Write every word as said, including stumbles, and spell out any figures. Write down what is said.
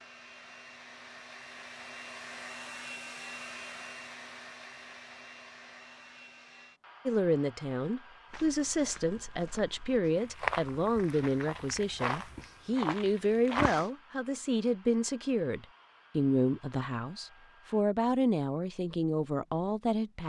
Tailor in the town, whose assistance at such periods had long been in requisition, he knew very well how the seat had been secured. In the room of the house, for about an hour thinking over all that had passed